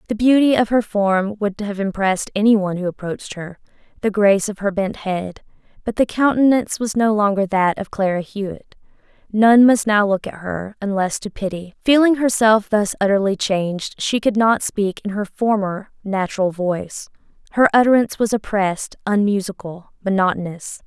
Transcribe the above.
The beauty of her form would have impressed anyone who approached her, the grace of her bent head, but the countenance was no longer that of Clara Hewitt. None must now look at her, unless to pity. Feeling herself thus utterly changed, she could not speak in her former natural voice. Her utterance was oppressed, unmusical, monotonous.